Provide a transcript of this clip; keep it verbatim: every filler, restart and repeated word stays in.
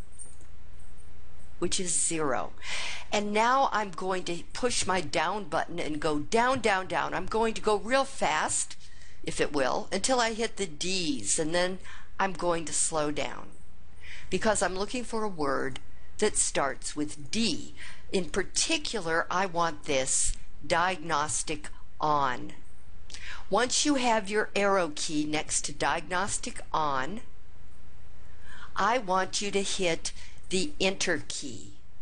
which is zero. And now I'm going to push my down button and go down, down, down. I'm going to go real fast, if it will, until I hit the D's, and then I'm going to slow down because I'm looking for a word that starts with D. In particular, I want this diagnostic on. Once you have your arrow key next to diagnostic on, I want you to hit the enter key.